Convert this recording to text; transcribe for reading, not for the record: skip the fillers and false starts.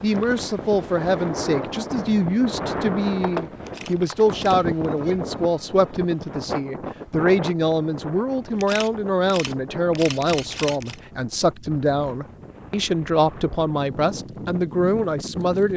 Be merciful, for heaven's sake, just as you used to be. He was still shouting when a wind squall swept him into the sea. The raging elements whirled him round and around in a terrible maelstrom, and sucked him down. Dropped upon my breast, and the groan I smothered